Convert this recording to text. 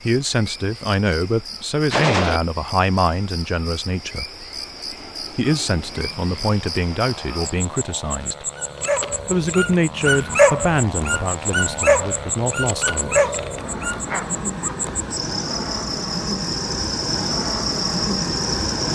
He is sensitive, I know, but so is any man of a high mind and generous nature. He is sensitive on the point of being doubted or being criticised. There was a good-natured abandon about Livingstone which was not lost on him.